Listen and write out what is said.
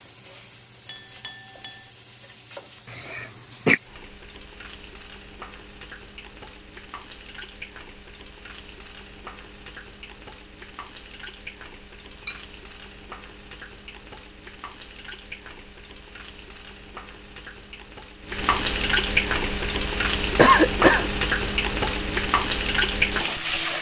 (no speech)